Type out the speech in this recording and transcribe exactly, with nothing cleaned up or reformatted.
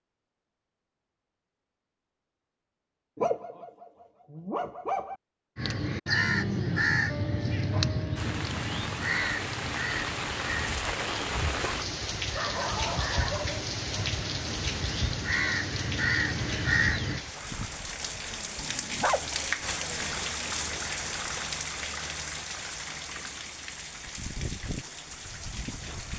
(no speech)